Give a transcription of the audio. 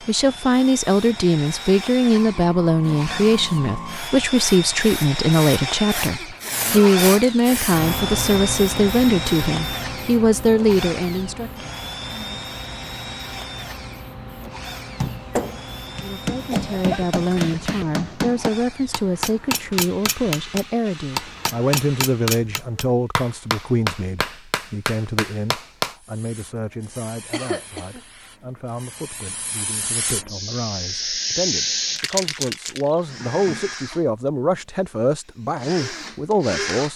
we shall find these elder demons figuring in the Babylonian creation myth, which receives treatment in a later chapter. He rewarded mankind for the services they rendered to him. He was their leader and instructor. In the fragmentary Babylonian charm, there is a reference to a sacred tree or bush at Eridu. I went into the village and told Constable Queensmead. He came to the inn and made a search inside and outside and found the footprint leading to the pit on the rise. It ended. The consequence was the whole 63 of them rushed headfirst, bang, with all their force,